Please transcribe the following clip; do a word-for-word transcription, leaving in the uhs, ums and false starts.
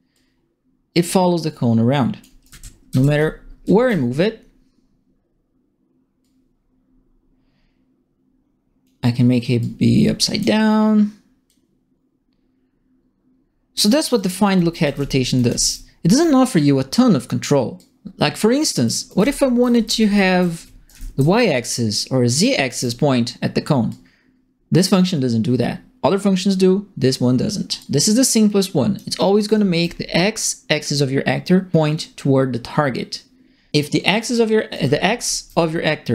it follows the cone around. No matter where I move it, I can make it be upside down. So that's what the find look ahead rotation does. It doesn't offer you a ton of control. Like for instance, what if I wanted to have the y-axis or a z-axis point at the cone? This function doesn't do that. Other functions do, this one doesn't. This is the simplest one. It's always going to make the x-axis of your actor point toward the target. If the axis of your the x of your actor